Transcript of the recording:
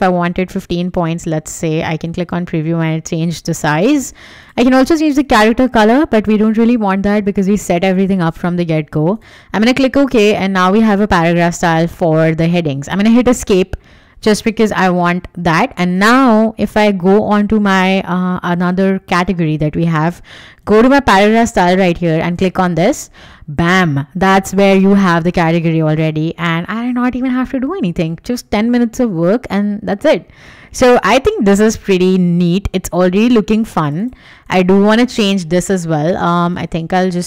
I wanted 15 points, let's say, I can click on preview and change the size. I can also change the character color, but we don't really want that because we set everything up from the get-go. I'm going to click OK, and now we have a paragraph style for the headings. I'm going to hit escape just because I want that. And now if I go on to my another category that we have, go to my paragraph style right here and click on this, bam, that's where you have the category already, and I not even have to do anything, just 10 minutes of work and that's it. So I think this is pretty neat. It's already looking fun. I do want to change this as well. I think I'll just